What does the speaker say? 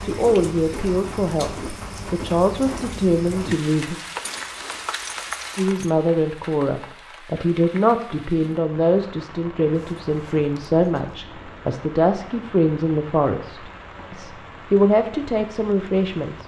to all who appealed for help, but Charles was determined to move to his mother and Cora, but he did not depend on those distant relatives and friends so much as the dusky friends in the forest. He will have to take some refreshments,